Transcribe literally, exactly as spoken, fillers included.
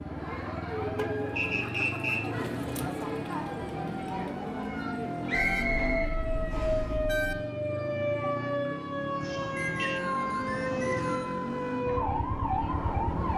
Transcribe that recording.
(no speech)